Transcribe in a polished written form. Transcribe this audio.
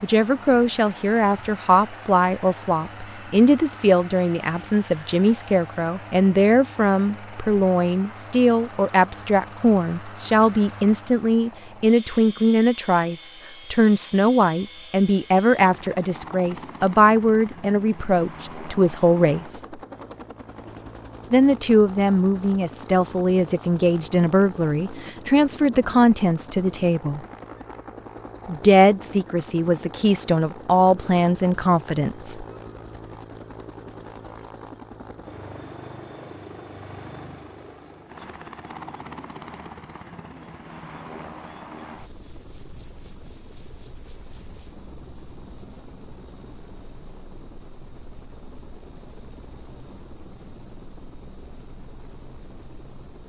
Whichever crow shall hereafter hop, fly, or flop into this field during the absence of Jimmy Scarecrow, and therefrom purloin, steal, or abstract corn, shall be instantly, in a twinkling and a trice, turned snow white, and be ever after a disgrace, a byword, and a reproach to his whole race." Then the two of them, moving as stealthily as if engaged in a burglary, transferred the contents to the table. Dead secrecy was the keystone of all plans in confidence.